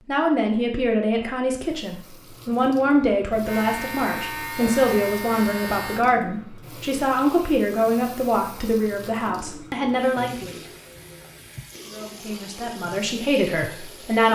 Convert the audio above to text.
Now and then he appeared at Aunt Connie's kitchen, and one warm day toward the last of March, when Sylvia was wandering about the garden, she saw Uncle Peter going up the walk to the rear of the house. I had never liked Lee. When the girl became her stepmother, she hated her, and not